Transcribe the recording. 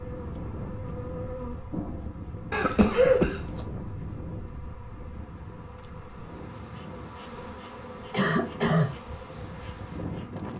(no speech)